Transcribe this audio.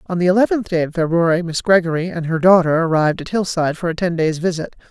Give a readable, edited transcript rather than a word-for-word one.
On the 11th day of February, Miss Greggory and her daughter arrived at Hillside for a 10 days' visit.